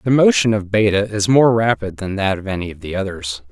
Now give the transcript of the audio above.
The motion of beta is more rapid than that of any of the others.